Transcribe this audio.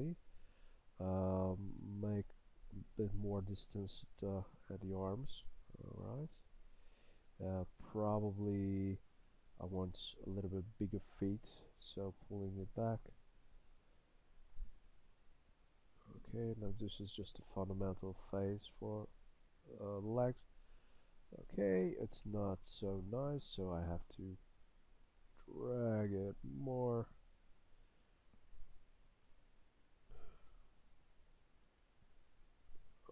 Make a bit more distance at the arms. Alright. Probably I want a little bit bigger feet, so pulling it back. Okay, now this is just a fundamental phase for the legs. Okay, it's not so nice, so I have to drag it more.